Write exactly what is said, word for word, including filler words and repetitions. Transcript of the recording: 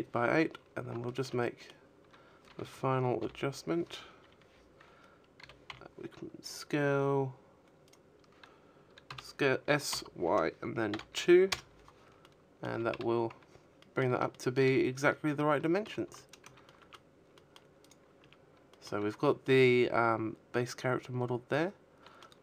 eight by eight, and then we'll just make the final adjustment. We can scale, scale S, Y, and then two, and that will bring that up to be exactly the right dimensions. So we've got the um, base character modeled there.